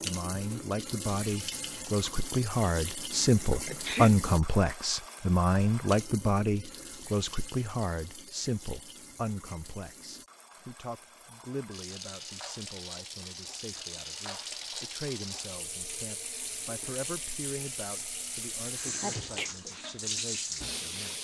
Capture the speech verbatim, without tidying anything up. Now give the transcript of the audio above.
The mind, like the body, grows quickly hard, simple, uncomplex. The mind, like the body, grows quickly hard, simple, uncomplex. We talk glibly about the simple life when it is safely out of reach, betray themselves in camp by forever peering about for the artificial excitement of civilization.